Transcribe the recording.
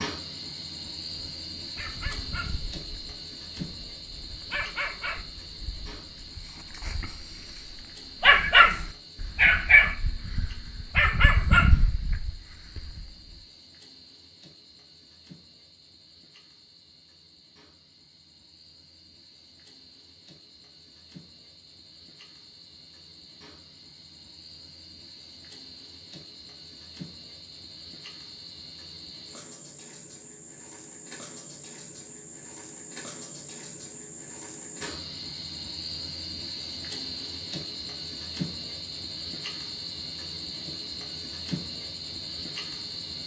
(no speech)